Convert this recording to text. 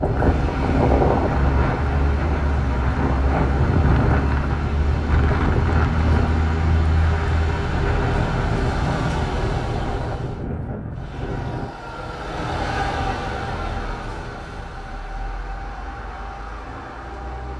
(no speech)